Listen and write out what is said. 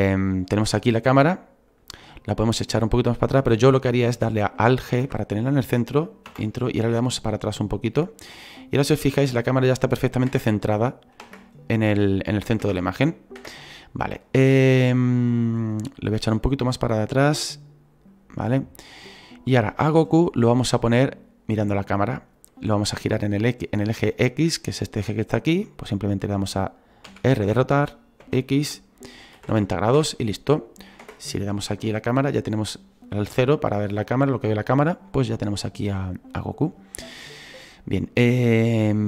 tenemos aquí la cámara. La podemos echar un poquito más para atrás, pero yo lo que haría es darle al G para tenerla en el centro, intro, y ahora le damos para atrás un poquito. Y ahora si os fijáis, la cámara ya está perfectamente centrada en el centro de la imagen. Vale, le voy a echar un poquito más para atrás, ¿vale? Y ahora a Goku lo vamos a poner mirando la cámara. Lo vamos a girar en el eje X, que es este eje que está aquí. Pues simplemente le damos a R de rotar, X, 90 grados y listo. Si le damos aquí a la cámara, ya tenemos al 0 para ver la cámara, lo que ve la cámara, pues ya tenemos aquí a Goku. Bien,